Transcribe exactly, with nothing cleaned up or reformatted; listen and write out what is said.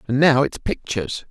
And now it's pictures.